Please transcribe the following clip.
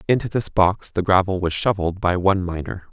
Into this box, the gravel was shoveled by one miner.